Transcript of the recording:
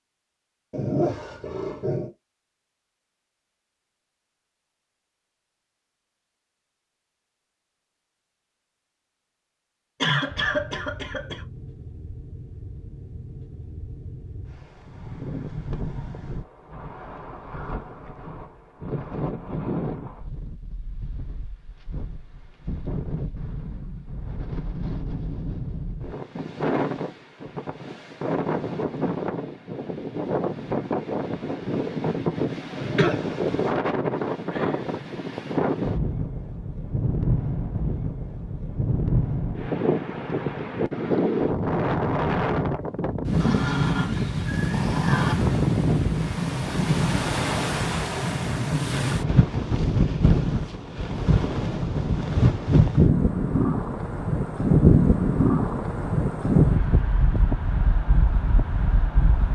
(no speech)